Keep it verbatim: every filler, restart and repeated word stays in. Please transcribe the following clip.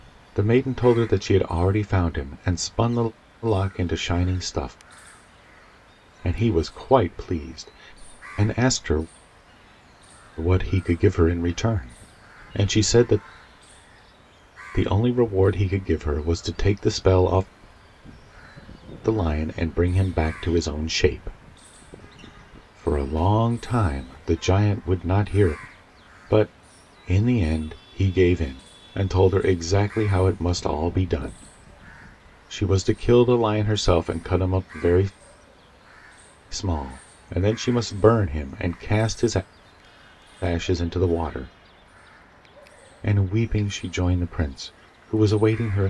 The maiden told her that she had already found him, and spun the lock into shining stuff, and he was quite pleased, and asked her what he could give her in return, and she said that the only reward he could give her was to take the spell off the lion and bring him back to his own shape. For a long time the giant would not hear it, but in the end he gave in, and told her exactly how it must all be done. She was to kill the lion herself and cut him up very small, and then she must burn him and cast his ashes into the water. And weeping she joined the prince, who was awaiting her